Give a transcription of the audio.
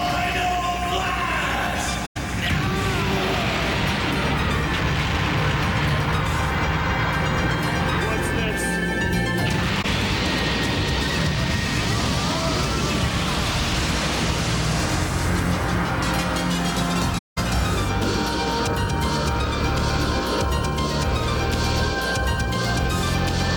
(no speech)